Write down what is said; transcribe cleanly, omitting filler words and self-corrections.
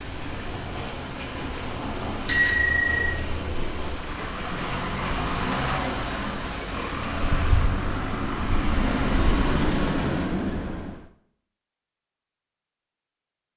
(no speech)